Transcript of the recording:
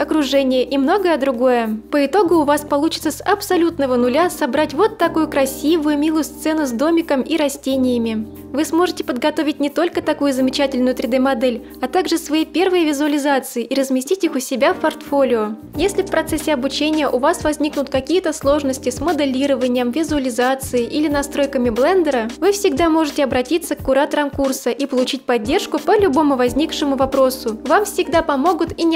окружение и многое другое. По итогу у вас получится с абсолютного нуля собрать вот такую красивую, милую сцену с домиком и растениями. Вы сможете подготовить не только такую замечательную 3D-модель, а также свои первые визуализации и разместить их у себя в портфолио. Если в процессе обучения у вас возникнут какие-то сложности с моделированием, визуализацией или настройками блендера, вы всегда можете обратиться к кураторам курса и получить поддержку по любому возникшему вопросу. Вам всегда помогут и не